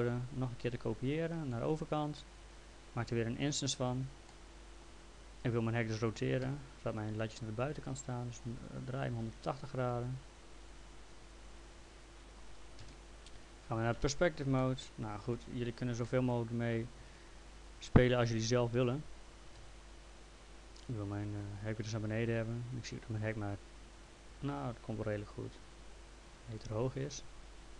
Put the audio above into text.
nog een keer te kopiëren naar de overkant. Maak er weer een instance van. Ik wil mijn hek dus roteren, zodat mijn ledjes naar de buitenkant staan. Dus draai hem 180 graden. Gaan we naar perspective mode. Nou goed, jullie kunnen zoveel mogelijk mee spelen als jullie zelf willen. Ik wil mijn hek dus naar beneden hebben. Ik zie dat mijn hek maar, nou, het komt wel redelijk goed. Meter hoog is.